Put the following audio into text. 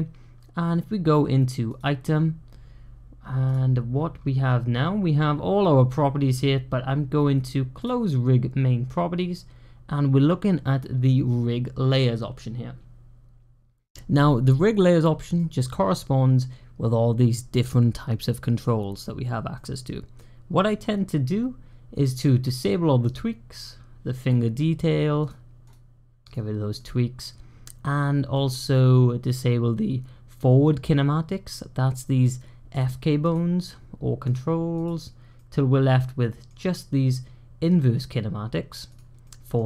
And if we go into item, and what we have now, we have all our properties here, but I'm going to close rig main properties, and we're looking at the rig layers option here. Now the rig layers option just corresponds with all these different types of controls that we have access to. What I tend to do is to disable all the tweaks, the finger detail, get rid of those tweaks, and also disable the forward kinematics. That's these FK bones or controls, till we're left with just these inverse kinematics for